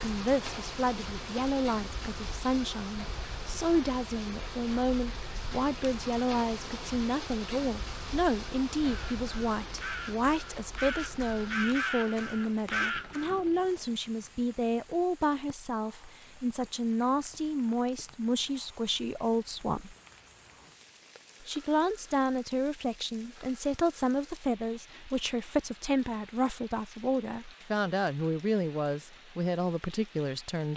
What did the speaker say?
This was flooded with yellow light as if sunshine, so dazzling that for a moment Whitebird's yellow eyes could see nothing at all. No, indeed, he was white as feather snow new fallen in the meadow. And how lonesome she must be there all by herself in such a nasty, moist, mushy, squishy old swamp. She glanced down at her reflection and settled some of the feathers which her fit of temper had ruffled out of order. Found out who he really was. We had all the particulars turned